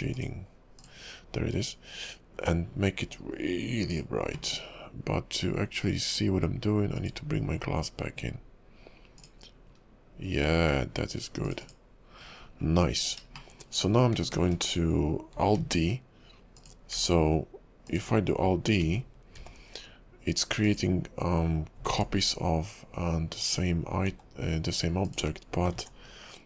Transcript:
shading. There it is. And make it really bright. But to actually see what I'm doing, I need to bring my glass back in. Yeah, that is good. Nice. So now I'm just going to Alt D. So if I do Alt D, it's creating copies of the same object, but